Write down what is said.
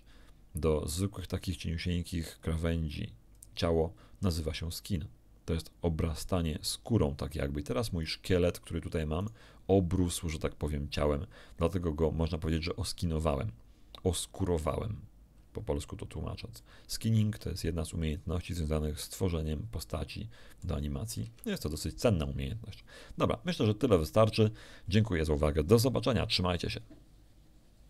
Do zwykłych takich cieniusieńkich krawędzi ciało nazywa się skin. To jest obrastanie skórą, tak jakby. Teraz mój szkielet, który tutaj mam, obrósł, że tak powiem, ciałem. Dlatego go można powiedzieć, że oskinowałem. Oskurowałem. Po polsku to tłumacząc. Skinning to jest jedna z umiejętności związanych z tworzeniem postaci do animacji. Jest to dosyć cenna umiejętność. Dobra, myślę, że tyle wystarczy. Dziękuję za uwagę. Do zobaczenia. Trzymajcie się.